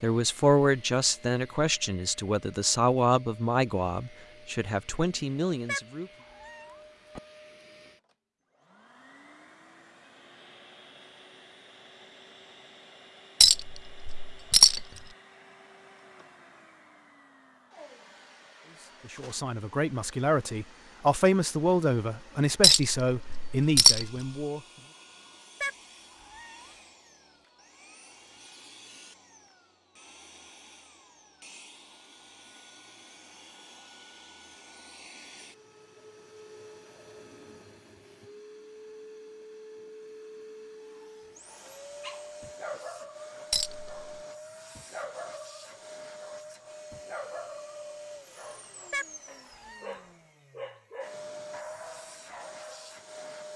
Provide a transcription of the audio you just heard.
There was forward just then a question as to whether the Sawab of Maigwab should have 20 millions of rupees. The sure sign of a great muscularity, are famous the world over, and especially so in these days when war...